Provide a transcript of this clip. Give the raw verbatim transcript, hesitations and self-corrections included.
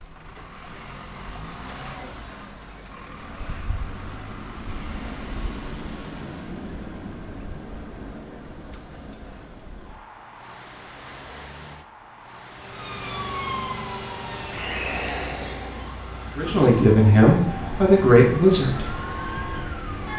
Originally given him by the Great Wizard.